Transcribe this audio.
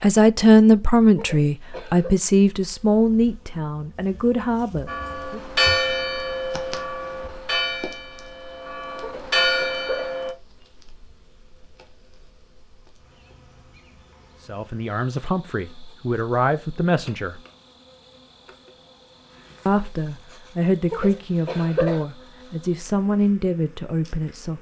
As I turned the promontory, I perceived a small, neat town and a good harbour. In the arms of Humphrey, who had arrived with the messenger. After, I heard the creaking of my door, as if someone endeavoured to open it softly.